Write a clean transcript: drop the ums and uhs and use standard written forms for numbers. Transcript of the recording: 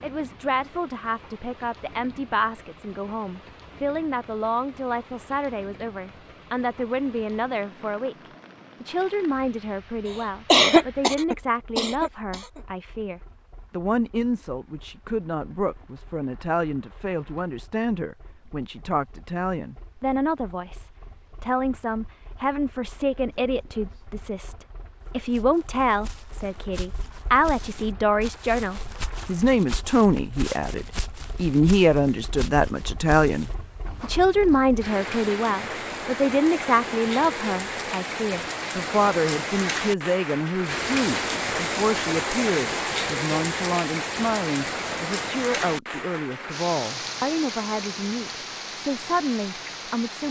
It was dreadful to have to pick up the empty baskets and go home, feeling that the long, delightful Saturday was over, and that there wouldn't be another for a week. The children minded her pretty well, but they didn't exactly love her, I fear. The one insult which she could not brook was for an Italian to fail to understand her when she talked Italian. Then another voice, telling some heaven-forsaken idiot to desist. "If you won't tell," said Katy, "I'll let you see Dorry's journal." "His name is Tony," he added. Even he had understood that much Italian. The children minded her pretty well, but they didn't exactly love her, I fear. Her father had finished his egg and hers too before she appeared, as nonchalant and smiling as if she were out the earliest of all. Flying overhead was a mute, so suddenly and with so